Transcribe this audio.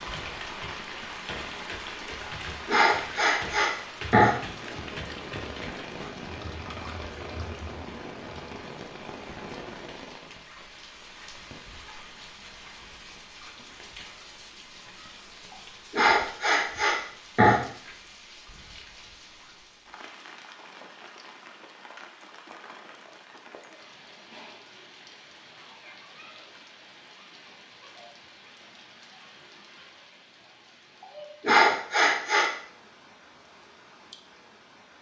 (no speech)